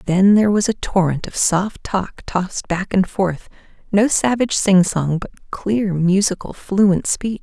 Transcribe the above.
Then there was a torrent of soft talk tossed back and forth, no savage sing-song, but clear, musical, fluent speech.